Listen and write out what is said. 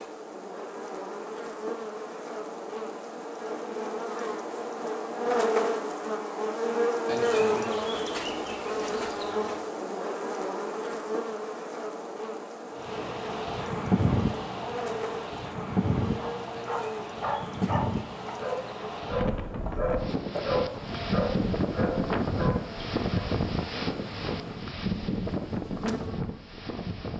(no speech)